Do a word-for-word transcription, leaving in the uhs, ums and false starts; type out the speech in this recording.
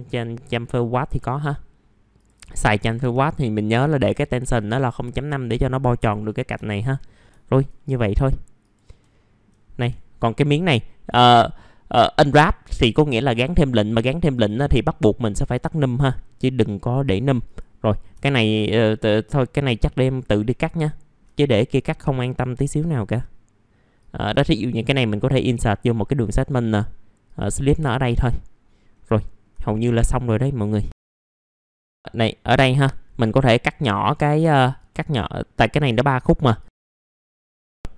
trăm phẩy watt thì có ha. Xài một trăm phẩy watt thì mình nhớ là để cái tension nó là không chấm năm để cho nó bo tròn được cái cạnh này ha. Rồi như vậy thôi. Này, còn cái miếng này uh, uh, unwrap thì có nghĩa là gắn thêm lệnh, mà gắn thêm lệnh thì bắt buộc mình sẽ phải tắt num ha, chứ đừng có để num. Rồi cái này uh, thôi cái này chắc để em tự đi cắt nha, chứ để kia cắt không an tâm tí xíu nào cả. Uh, đó, thí dụ như cái này mình có thể insert vô một cái đường segment nè, uh, slip nó ở đây thôi. Rồi hầu như là xong rồi đấy mọi người. Này ở đây ha, mình có thể cắt nhỏ cái uh, cắt nhỏ tại cái này nó ba khúc mà.